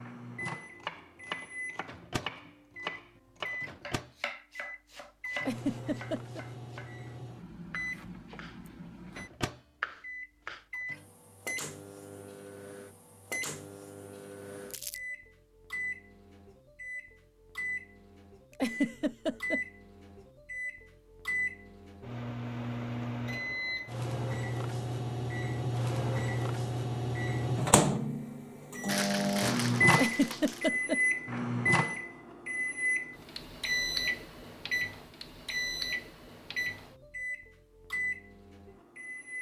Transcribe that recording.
(no speech)